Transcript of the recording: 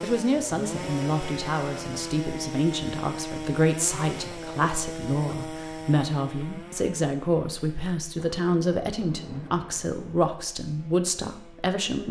It was near sunset when the lofty towers and steeples of ancient Oxford, the great site of classic lore, met our view. Zigzag course we passed through the towns of Ettington, Oxhill, Roxton, Woodstock, Evesham,